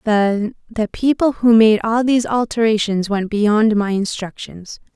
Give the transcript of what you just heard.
The people who made all these alterations went beyond my instructions.